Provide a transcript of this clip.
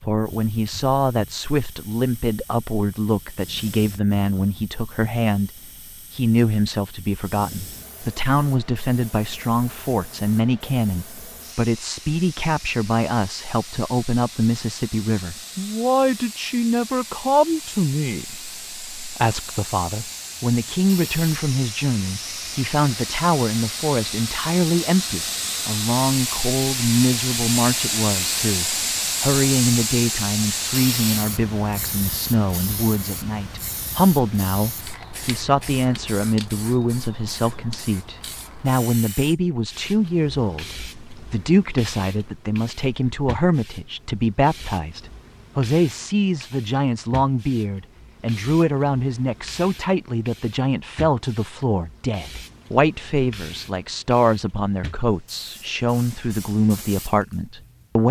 For when he saw that swift, limpid, upward look that she gave the man when he took her hand, he knew himself to be forgotten. The town was defended by strong forts and many cannon, but its speedy capture by us helped to open up the Mississippi River. "Why did she never come to me?" asked the father. When the king returned from his journey, he found the tower in the forest entirely empty. A long, cold, miserable march it was, too, hurrying in the daytime and freezing in our bivouacs in the snow and woods at night. Humbled now, he sought the answer amid the ruins of his self-conceit. Now, when the baby was 2 years old, the Duke decided that they must take him to a hermitage to be baptized. Jose seized the giant's long beard and drew it around his neck so tightly that the giant fell to the floor, dead. White favors, like stars upon their coats, shone through the gloom of the apartment.